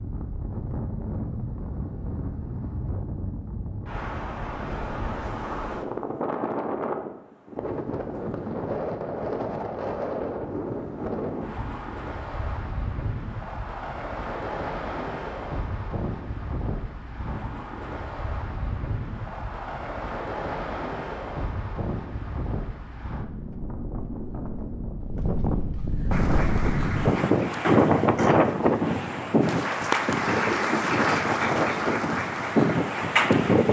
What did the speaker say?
(no speech)